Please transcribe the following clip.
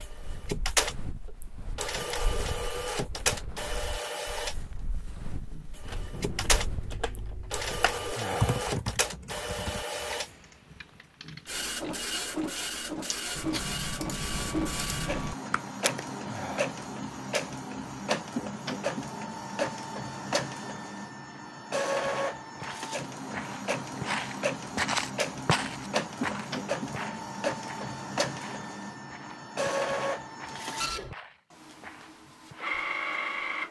(no speech)